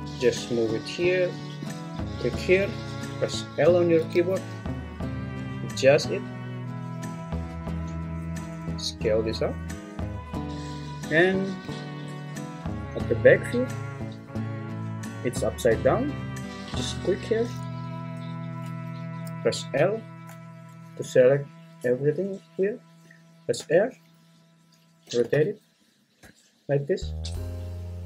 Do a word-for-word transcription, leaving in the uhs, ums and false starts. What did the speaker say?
Just move it here, click here, press L on your keyboard, adjust it, scale this up, and at the back view it's upside down. Just click here, press L to select everything here, press R, rotate it like this.